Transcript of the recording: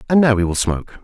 And now we will smoke.